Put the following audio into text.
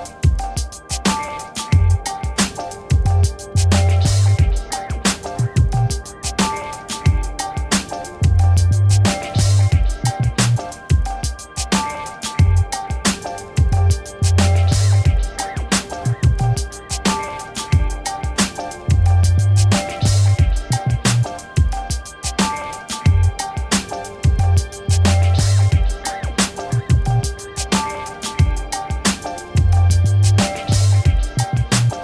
(no speech)